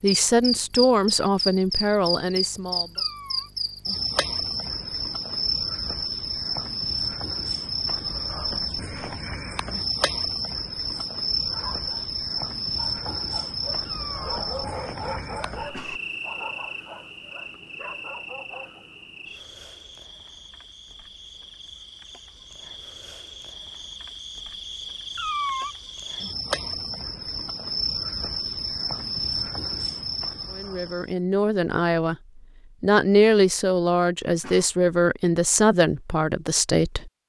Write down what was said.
These sudden storms often imperil any small boat. River in northern Iowa, not nearly so large as this river in the southern part of the state.